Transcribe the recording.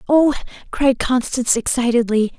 "Oh," cried Constance excitedly,